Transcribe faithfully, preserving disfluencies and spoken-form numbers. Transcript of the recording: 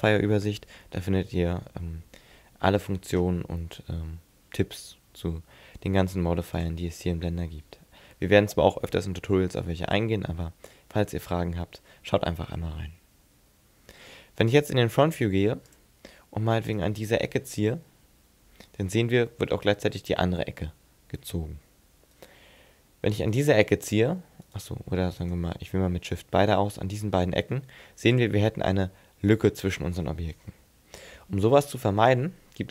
Fire-Übersicht. Da findet ihr ähm, alle Funktionen und ähm, Tipps zu den ganzen Modifiern, die es hier in Blender gibt. Wir werden zwar auch öfters in Tutorials auf welche eingehen, aber falls ihr Fragen habt, schaut einfach einmal rein. Wenn ich jetzt in den Front View gehe und meinetwegen an dieser Ecke ziehe, dann sehen wir, wird auch gleichzeitig die andere Ecke gezogen. Wenn ich an dieser Ecke ziehe, achso, oder sagen wir mal, ich will mal mit Shift beide aus, an diesen beiden Ecken, sehen wir, wir hätten eine Lücke zwischen unseren Objekten. Um sowas zu vermeiden, gibt